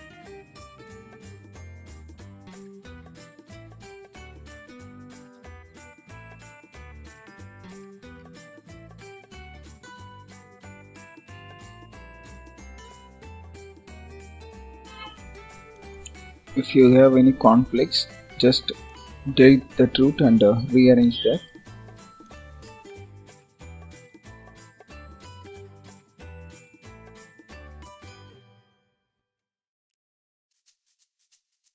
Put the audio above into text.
If you have any conflicts, just delete the root and rearrange that.